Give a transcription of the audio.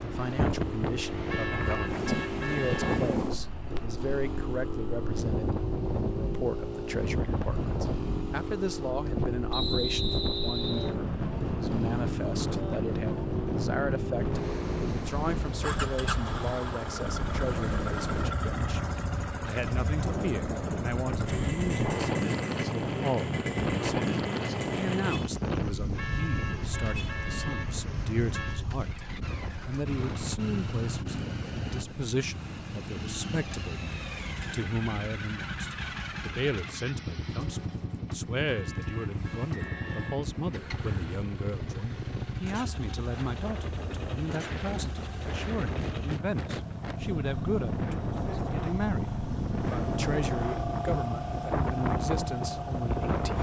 The financial condition of the government near its close is very correctly represented in the report of the Treasury Department. After this law had been in operation for 1 year, it was manifest that it had the desired effect of withdrawing from circulation the large excess of treasury notes which had been issued. I had nothing to fear, and I wanted to amuse myself in the midst of all my sufferings. He announced that he was on the eve of starting with the sum so dear to his heart, and that he would soon place himself at the disposition of the respectable man to whom I have announced him. The bailiff sent by the council swears that you were in London with a false mother when the young girl joined you. He asked me to let my daughter go to him in that capacity, assuring me that in Venice she would have good opportunities of getting married. By the Treasury, a government that had been in existence only 18